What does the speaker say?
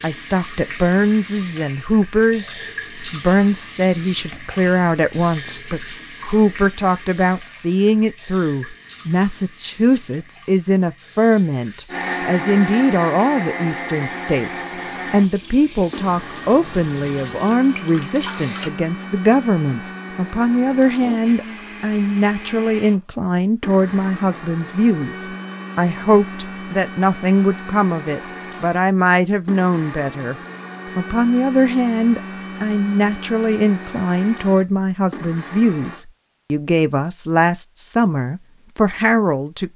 I stopped at Burns's and Hooper's. Burns said he should clear out at once, but Hooper talked about seeing it through. Massachusetts is in a ferment, as indeed are all the eastern states, and the people talk openly of armed resistance against the government. Upon the other hand, I'm naturally inclined toward my husband's views. I hoped that nothing would come of it, but I might have known better. Upon the other hand, I'm naturally inclined toward my husband's views. You gave us last summer for Harold to